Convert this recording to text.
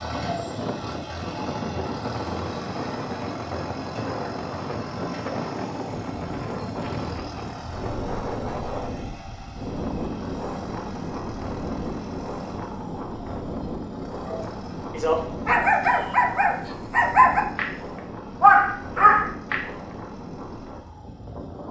He's up.